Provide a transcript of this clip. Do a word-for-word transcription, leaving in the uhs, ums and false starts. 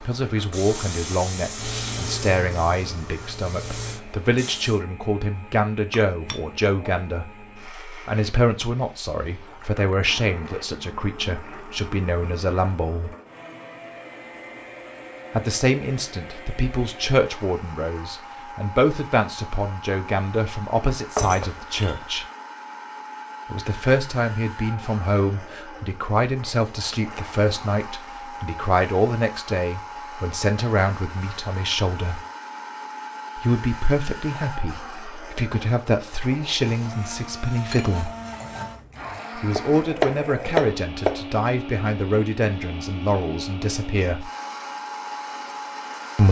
Because of his walk and his long neck and staring eyes and big stomach, the village children called him Gander Joe, or Joe Gander. And his parents were not sorry, for they were ashamed that such a creature should be known as a Lambole. At the same instant the people's churchwarden rose, and both advanced upon Joe Gander from opposite sides of the church. It was the first time he had been from home, and he cried himself to sleep the first night, and he cried all the next day, when sent around with meat on his shoulder. He would be perfectly happy if he could have that three shillings and sixpenny fiddle. He was ordered whenever a carriage entered to dive behind the rhododendrons and laurels and disappear.